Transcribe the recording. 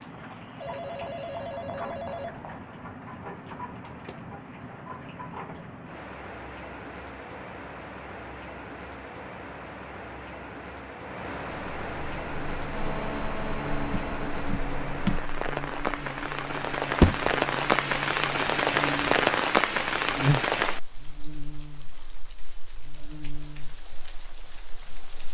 (no speech)